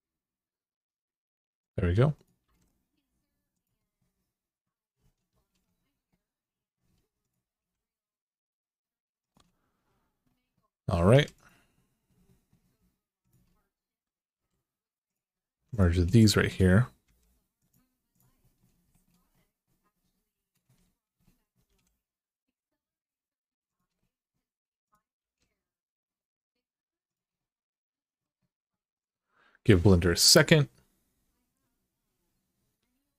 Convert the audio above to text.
There we go. All right. Merge these right here. Give Blender a second.